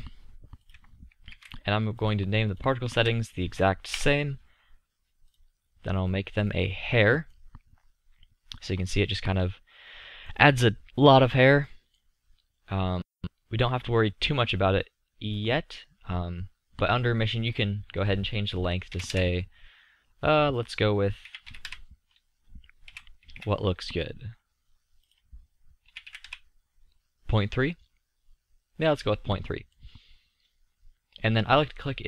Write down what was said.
And I'm going to name the particle settings the exact same. Then I'll make them a hair. So you can see it just kind of adds a lot of hair. We don't have to worry too much about it yet. But under emission, you can go ahead and change the length to say, let's go with what looks good. 0.3? Yeah, let's go with 0.3. And then I like to click